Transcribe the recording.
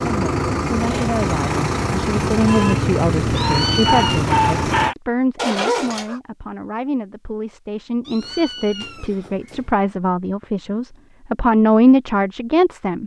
After their arrival, she was sitting with the two elder sisters. She said to them, Burns and Miss Maury, upon arriving at the police station, insisted, to the great surprise of all the officials, upon knowing the charge against them.